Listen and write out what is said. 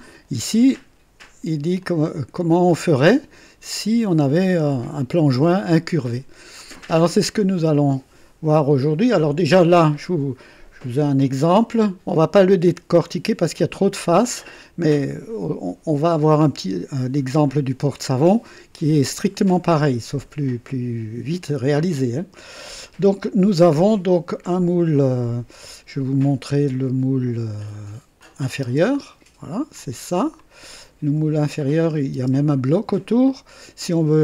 Ici, il dit comment on ferait si on avait un plan joint incurvé. Alors c'est ce que nous allons voir aujourd'hui. Alors déjà là, je vous ai un exemple. On ne va pas le décortiquer parce qu'il y a trop de faces, mais on va avoir un exemple du porte-savon qui est strictement pareil, sauf plus vite réalisé. Hein. Donc nous avons donc un moule, je vais vous montrer le moule inférieur, voilà, c'est ça. Le moule inférieur, il y a même un bloc autour. Si on veut